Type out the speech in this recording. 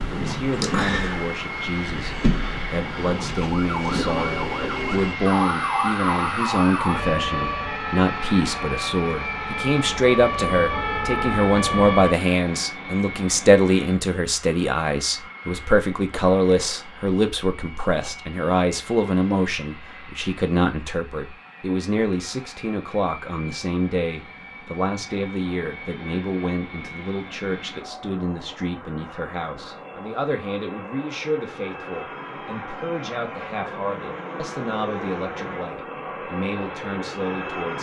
It was here that men who worshipped Jesus, that blood-stained man of sorrow, who had borne, even on his own confession, not peace but a sword. He came straight up to her, taking her once more by the hands, and looking steadily into her steady eyes. It was perfectly colorless, her lips were compressed, and her eyes full of an emotion which he could not interpret. It was nearly 16 o'clock on the same day, the last day of the year, that Mabel went into the little church that stood in the street beneath her house. On the other hand, it would reassure the faithful and purge out the half-hearted. Press the knob of the electric light, and Mabel turned slowly towards